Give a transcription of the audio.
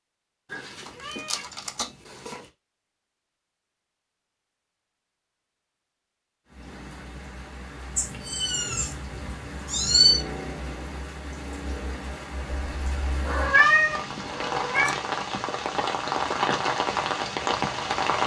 (no speech)